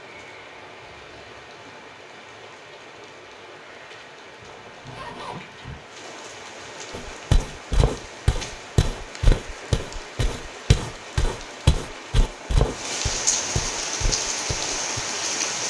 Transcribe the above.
(no speech)